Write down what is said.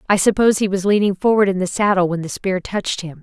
I suppose he was leaning forward in the saddle when the spear touched him.